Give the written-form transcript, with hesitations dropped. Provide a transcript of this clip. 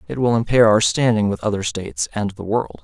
It will impair our standing with other states and the world.